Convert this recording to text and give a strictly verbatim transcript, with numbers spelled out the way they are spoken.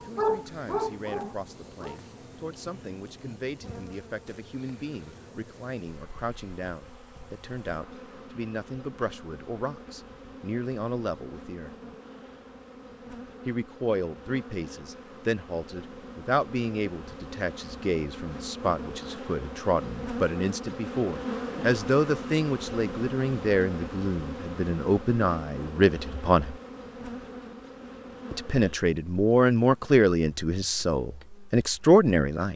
Two or three times he ran across the plain, towards something which conveyed to him the effect of a human being reclining or crouching down, that turned out to be nothing but brushwood or rocks, nearly on a level with the earth. He recoiled three paces, then halted, without being able to detach his gaze from the spot which his foot had trodden but an instant before, as though the thing which lay glittering there in the gloom had been an open eye riveted upon him. It penetrated more and more clearly into his soul. An extraordinary light,